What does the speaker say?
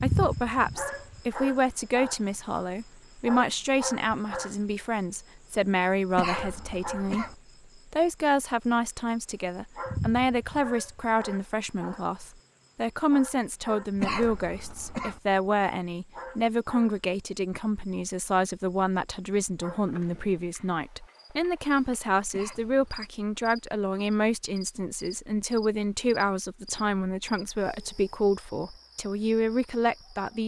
I thought perhaps, if we were to go to Miss Harlowe, we might straighten out matters and be friends, said Mary rather hesitatingly. Those girls have nice times together, and they are the cleverest crowd in the freshman class. Their common sense told them that real ghosts, if there were any, never congregated in companies the size of the one that had risen to haunt them the previous night. In the campus houses, the real packing dragged along in most instances until within 2 hours of the time when the trunks were to be called for, till you recollect that these